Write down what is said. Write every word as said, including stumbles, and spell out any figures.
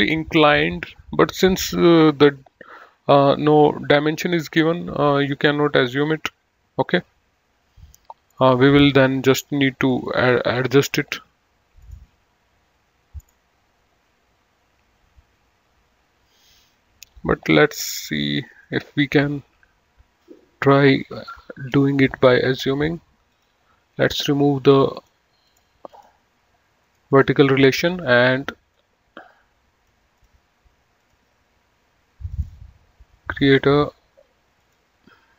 inclined, but since uh, the uh, no dimension is given, uh, you cannot assume it. Okay, uh, we will then just need to ad adjust it. But let's see if we can try doing it by assuming. Let's remove the vertical relation and create a